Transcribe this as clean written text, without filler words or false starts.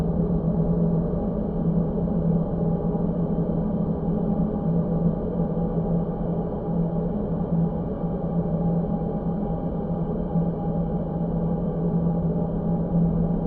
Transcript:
(no speech)